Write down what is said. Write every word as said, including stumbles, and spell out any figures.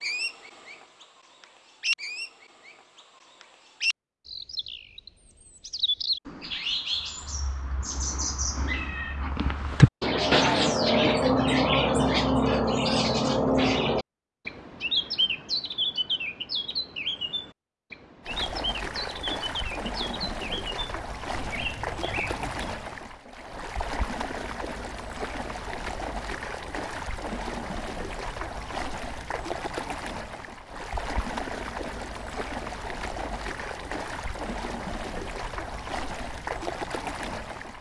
(no speech)